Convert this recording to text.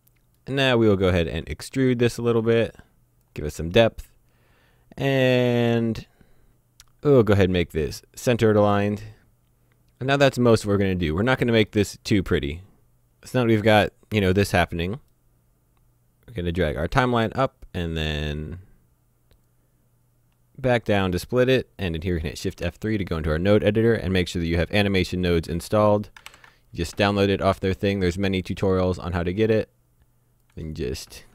And now we will go ahead and extrude this a little bit, give it some depth, and we'll go ahead and make this centered aligned. And now that's most of what we're going to do. We're not going to make this too pretty. So now that we've got, this happening, we're going to drag our timeline up and then back down to split it. And in here, we can hit Shift F3 to go into our node editor and make sure that you have animation nodes installed. You just download it off their thing. There's many tutorials on how to get it. And just